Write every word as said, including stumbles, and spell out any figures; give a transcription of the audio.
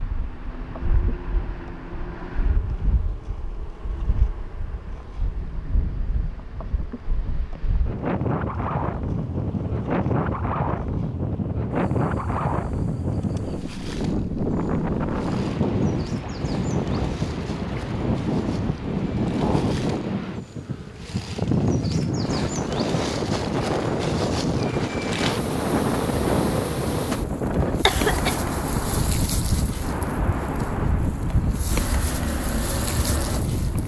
(no speech)